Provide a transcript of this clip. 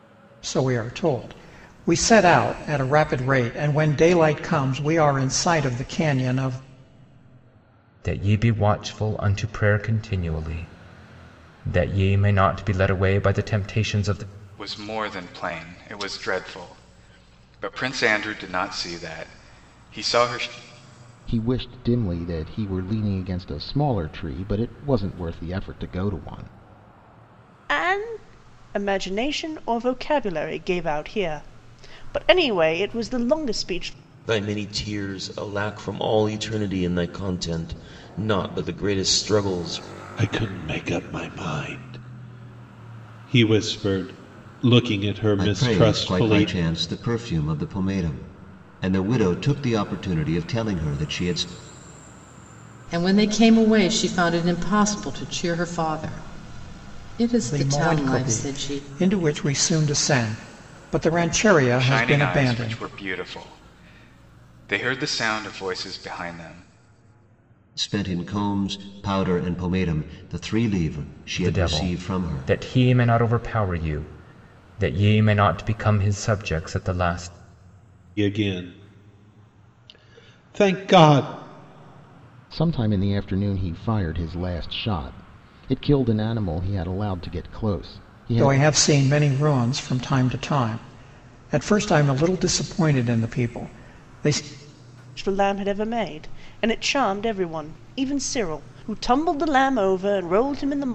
So we are told. We set out at a rapid rate, and when daylight comes, we are in sight of the canyon of. That ye be watchful unto prayer continually, that ye may not be led away by the temptations of the. Was more than plain. It was dreadful. But Prince Andrew did not see that. He saw her. He wished dimly that he were leaning against a smaller tree, but it wasn't worth the effort to go to one. And imagination or vocabulary gave out here. But anyway, it was the longest speech. Thy many tears, alack from all eternity in thy content, not but the greatest struggles. I couldn't make up my mind, he whispered, looking at her mistrustfully. Quite by chance, the perfume of the pomatum, and the widow took the opportunity of telling her that she had. And when they came away, she found it impossible to cheer her father. It is the town life, said she, into which we soon descend. But the rancheria has been abandoned. Which were beautiful. They heard the sound of voices behind them. Spent in combs, powder, and pomatum, the 3 livres she had received from her. That he may not overpower you, that ye may not become his subjects at the last. Again. Thank God. Sometime in the afternoon he fired his last shot. It killed an animal he had allowed to get close. Though I have seen many ruins from time to time. At first I am a little disappointed in the people. The lamb had ever made, and it charmed everyone, even Cyril, who tumbled the lamb over and rolled him in the